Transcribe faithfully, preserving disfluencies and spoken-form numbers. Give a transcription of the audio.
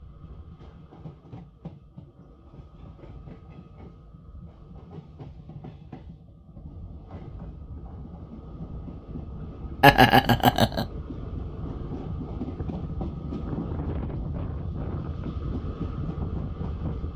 (no speech)